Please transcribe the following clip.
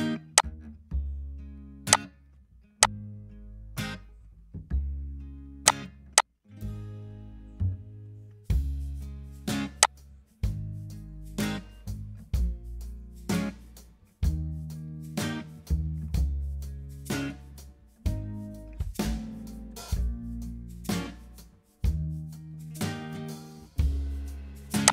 (no speech)